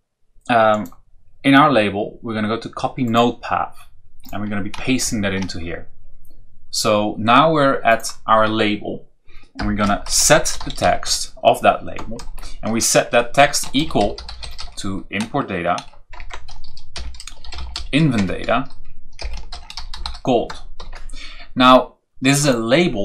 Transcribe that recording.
in our label, we're going to go to copy node path, and we're going to be pasting that into here. So now we're at our label, and we're going to set the text of that label, and we set that text equal to import data, invent data, gold. Now, this is a label